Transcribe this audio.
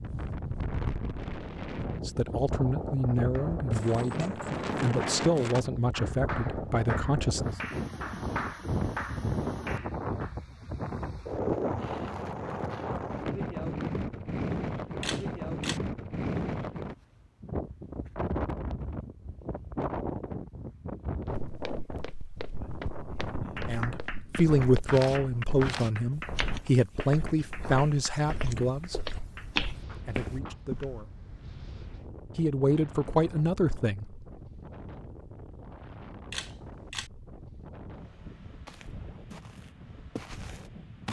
that alternately narrowed and widened, and that still wasn't much affected by their consciousness. And, feeling withdrawal imposed on him, he had blankly found his hat and gloves, and had reached the door. He had waited for quite another thing.